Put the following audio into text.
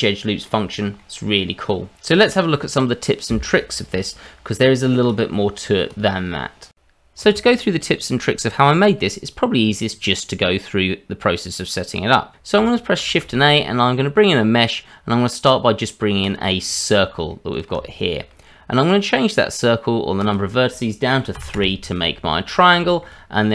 Edge Loops function. It's really cool. So let's have a look at some of the tips and tricks of this, because there is a little bit more to it than that. So to go through the tips and tricks of how I made this, it's probably easiest just to go through the process of setting it up. So I'm going to press Shift and A, and I'm going to bring in a mesh, and I'm going to start by just bringing in a circle that we've got here. And I'm going to change that circle or the number of vertices down to 3 to make my triangle, and then